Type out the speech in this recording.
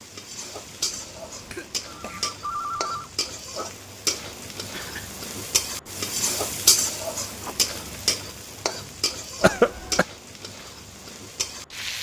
(no speech)